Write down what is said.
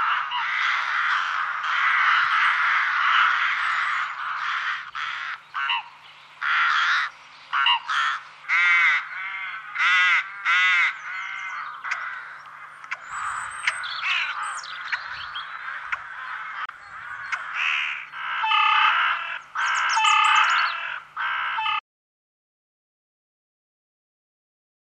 (no speech)